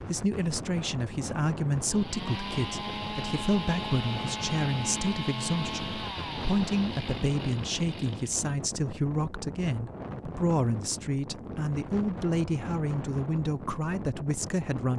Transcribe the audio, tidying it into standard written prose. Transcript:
This new illustration of his argument so tickled Kit that he fell backward in his chair in a state of exhaustion. Pointing at the baby and shaking his sides till he rocked again. Uproar in the street, and the old lady hurrying to the window cried that Whisker had run